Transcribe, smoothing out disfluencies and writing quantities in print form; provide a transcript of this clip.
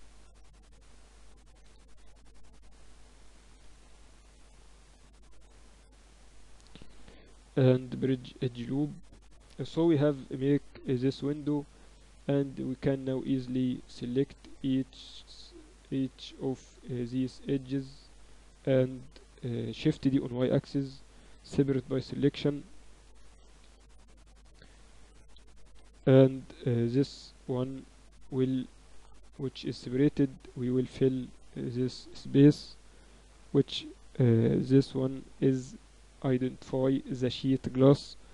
and bridge edge loop. So we have make this window, and we can now easily select each of these edges and shift D on y-axis, separate by selection, and this one which is separated, we will fill this space, which this one is identify the sheet glass